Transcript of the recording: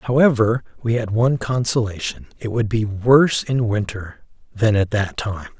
However, we had one consolation. It would be worse in winter than at that time.